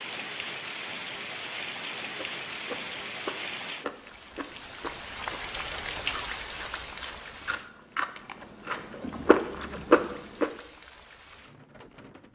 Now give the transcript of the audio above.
(no speech)